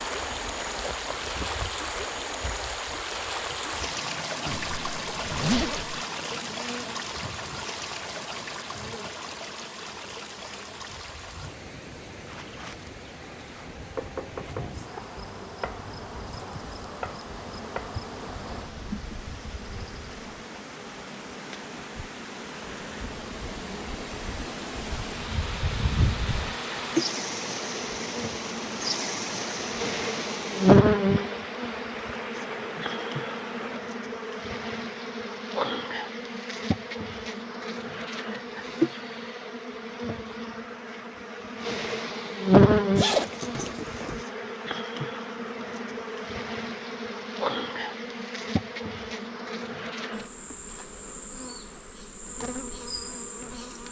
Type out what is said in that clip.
(no speech)